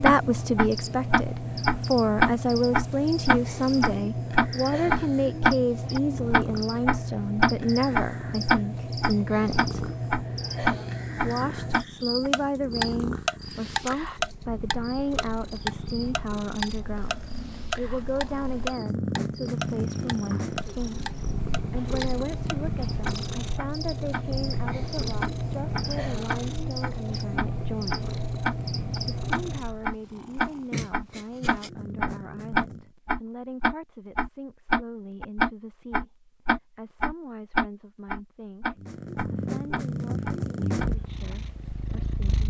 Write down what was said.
That was to be expected, for, as I will explain to you some day, water can make caves easily in limestone, but never, I think, in granite. Washed slowly by the rain, or slumped by the dying out of the steam power underground, it will go down again to the place from whence it came. And when I went to look at them, I found that they came out of the rock just where the limestone and the granite joined. The steam power may be even now dying out under our island, and letting parts of it sink slowly into the sea. As some wise friends of mine think, the fen and morphin in future are sinking